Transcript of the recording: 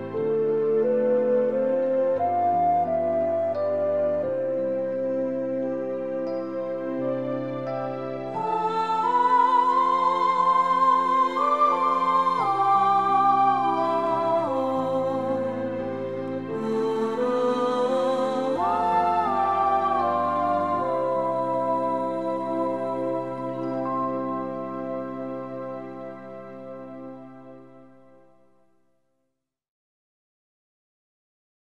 (no speech)